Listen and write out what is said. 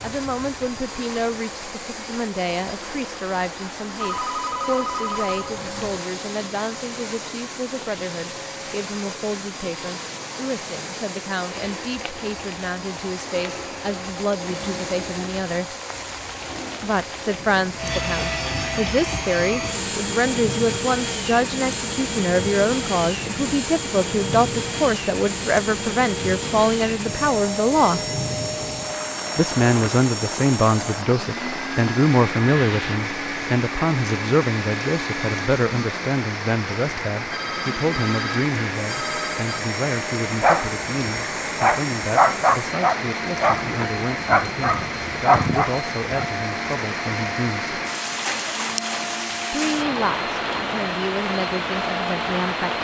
At the moment when Peppino reached the foot of the Mandea, a priest arrived in some haste, forced his way to the soldiers, and advancing to the chief of the brotherhood, gave him a folded paper. "Listen," said the count, and deep hatred mounted to his face, as the blood would to the face of any other. "But," said Franz to the count, "with this theory, which renders you at once judge and executioner of your own cause, it would be difficult to adopt a course that would forever prevent your falling under the power of the law." This man was under the same bonds with Joseph, and grew more familiar with him, and upon his observing that Joseph had a better understanding than the rest had, he told him of a dream he had, and desired he would interpret its meaning, complaining that, besides the afflictions he underwent from the king, God would also add to him troubles from his dreams. "3 last," returned he with a negligence evidently unaffected.